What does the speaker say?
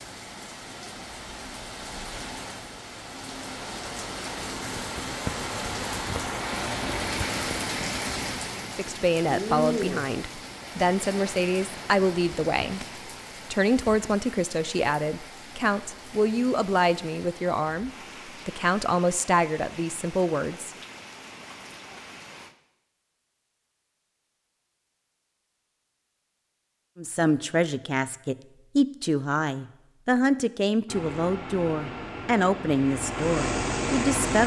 Fixed bayonet followed behind. Then, said Mercedes, I will lead the way. Turning towards Monte Cristo, she added, Count, will you oblige me with your arm? The Count almost staggered at these simple words. Some treasure casket heaped too high. The hunter came to a low door, and opening this door, he discovered